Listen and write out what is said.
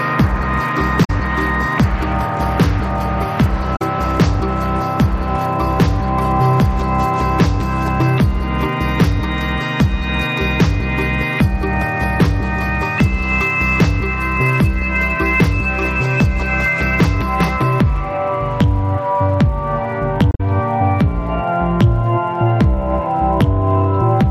(no speech)